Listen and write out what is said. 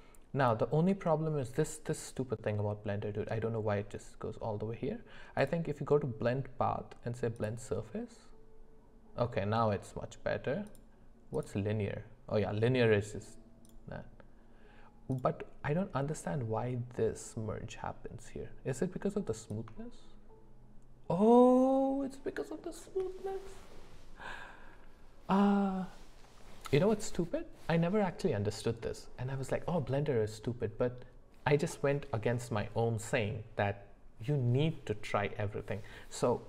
Now the only problem is this stupid thing about Blender, dude. I don't know why it just goes all the way here. I think if you go to blend path and say blend surface, okay, now it's much better. What's linear? Oh yeah, linear is just that. But I don't understand why this merge happens here. Is it because of the smoothness? Oh, it's because of the smoothness. You know what's stupid? I never actually understood this, and I was like, oh, Blender is stupid, but I just went against my own saying that you need to try everything. So